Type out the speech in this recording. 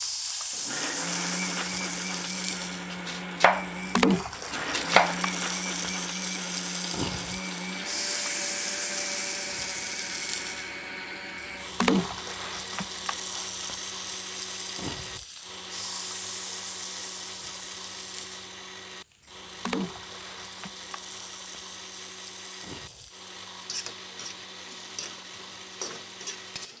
(no speech)